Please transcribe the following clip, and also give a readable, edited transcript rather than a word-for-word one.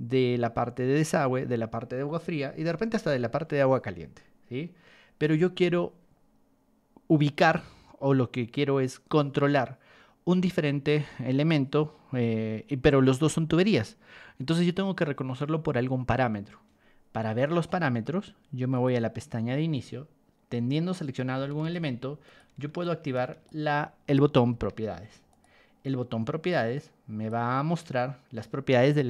de la parte de desagüe, de la parte de agua fría y de repente hasta de la parte de agua caliente, ¿sí? Pero yo quiero ubicar, o lo que quiero es controlar un diferente elemento, pero los dos son tuberías. Entonces yo tengo que reconocerlo por algún parámetro. Para ver los parámetros, yo me voy a la pestaña de inicio. Teniendo seleccionado algún elemento, yo puedo activar el botón propiedades. El botón propiedades me va a mostrar las propiedades del